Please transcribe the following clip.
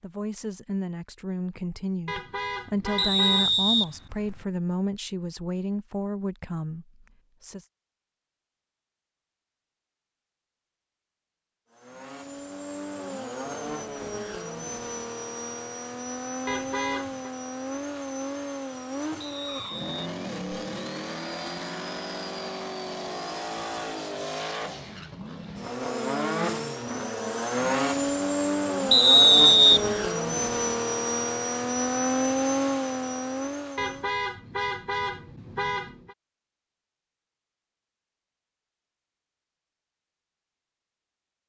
The voices in the next room continued until Diana almost prayed for the moment she was waiting for would come.